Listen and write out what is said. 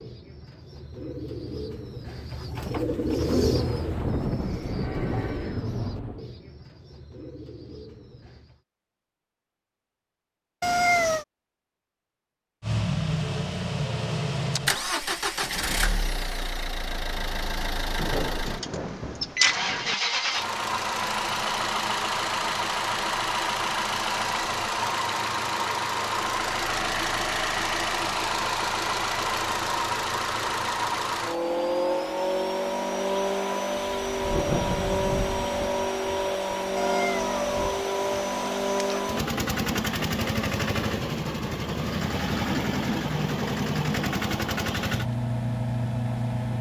(no speech)